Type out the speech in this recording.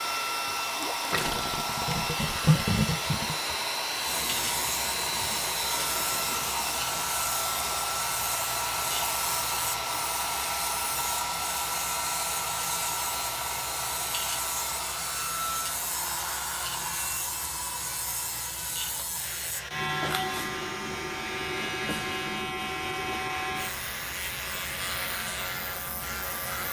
(no speech)